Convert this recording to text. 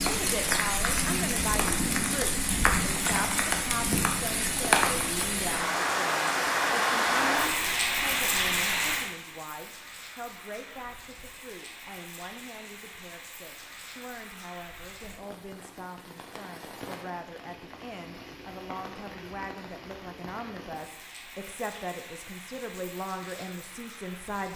get Alice. I'm going to buy you fruit. Without the coffee, Sarah leaning down at the table. The companion peasant woman, fisherman's wives, held great baskets of fruit, and in one hand was a pair of sticks. Learned, however, when old Ben stopped in front, or rather at the end, of a long covered wagon that looked like an omnibus, except that it was considerably longer and the seats inside